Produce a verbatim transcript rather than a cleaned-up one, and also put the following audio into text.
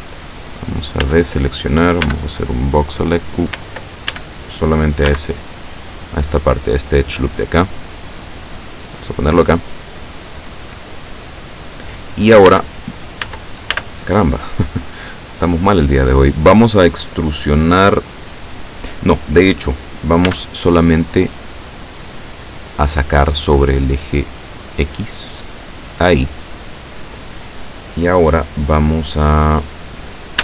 Vamos a deseleccionar, vamos a hacer un box select Q solamente a ese, a esta parte, a este edge loop de acá. Vamos a ponerlo acá. Y ahora, caramba, estamos mal el día de hoy. Vamos a extrusionar, no, de hecho, vamos solamente a sacar sobre el eje X, ahí. Y ahora vamos a